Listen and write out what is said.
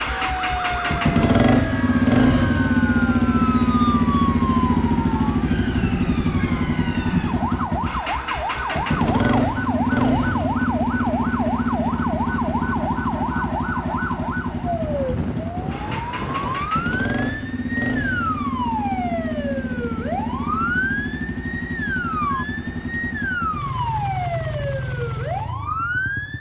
(no speech)